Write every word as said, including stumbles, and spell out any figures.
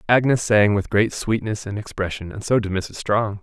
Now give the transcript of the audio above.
Agnes sang with great sweetness and expression, and so did Missus Strong.